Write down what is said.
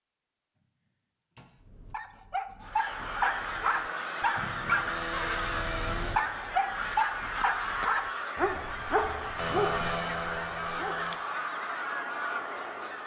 (no speech)